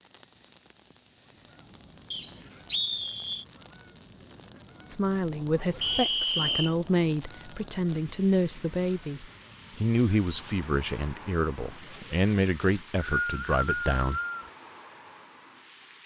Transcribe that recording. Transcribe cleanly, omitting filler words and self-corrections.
smiling with her specs like an old maid, pretending to nurse the baby. He knew he was feverish and irritable, and made a great effort to drive it down.